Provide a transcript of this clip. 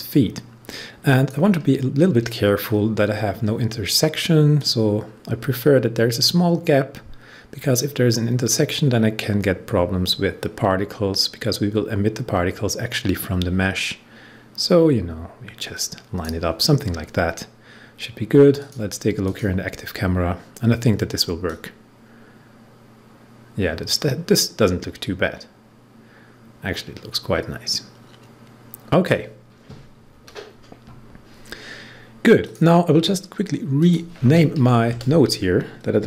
feet. And I want to be a little bit careful that I have no intersection, so I prefer that there's a small gap, because if there's an intersection then I can get problems with the particles, because we will emit the particles actually from the mesh. So, you know, we just line it up, something like that. Should be good. Let's take a look here in the active camera, and I think that this will work. Yeah, this doesn't look too bad. Actually, it looks quite nice. Okay. Good. Now I will just quickly rename my nodes here that I